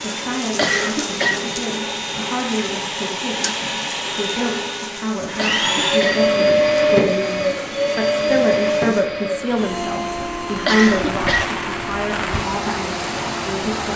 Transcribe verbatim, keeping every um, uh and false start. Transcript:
The trial begins in the room. Accordingly, proceedings prevailed to power not indefinitely for the moment, but still it endeavored to conceal themselves behind those rocks which require our all that necessary in his